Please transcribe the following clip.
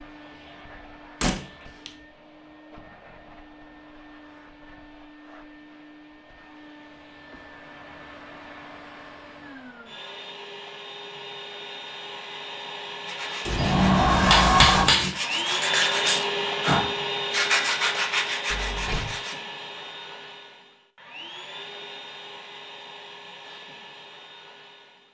(no speech)